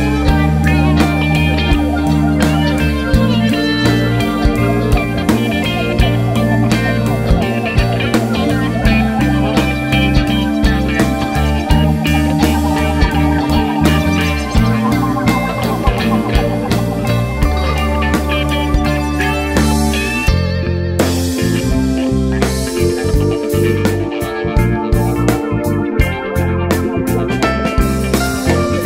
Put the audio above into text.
(no speech)